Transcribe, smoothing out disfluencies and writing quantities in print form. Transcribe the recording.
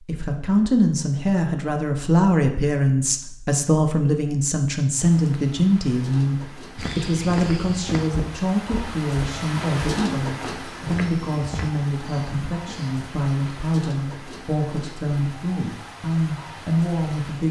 If her countenance and hair had rather a flowery appearance, as though from living in some transcendent virginity of youth, it was rather because she was a chalky creation or believer, than because she mended her complexion with violet powder, or could turn blue, and wore with a big